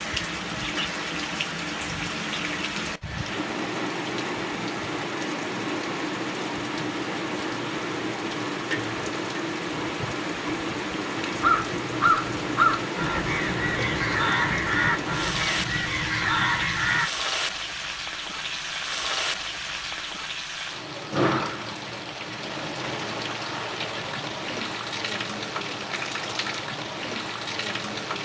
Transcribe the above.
(no speech)